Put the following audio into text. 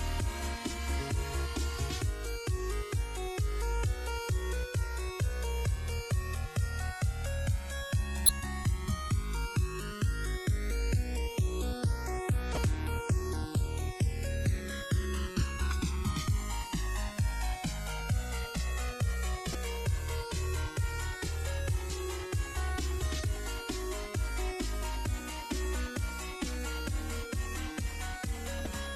(no speech)